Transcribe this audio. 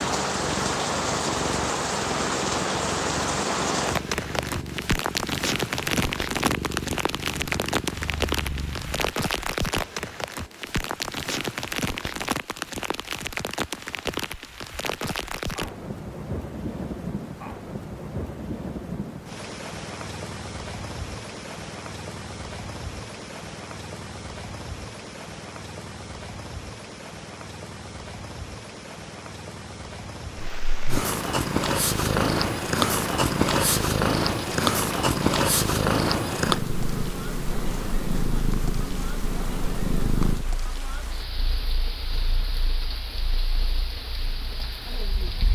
(no speech)